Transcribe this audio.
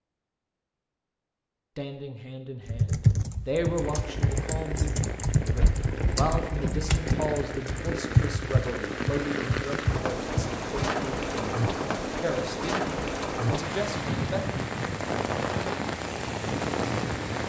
Standing hand in hand, they were watching the calm evening river, while from the distant halls the boisterous revelry floated in direct politics and courtly entertainment. Harris, in turn, had suggested that Bethany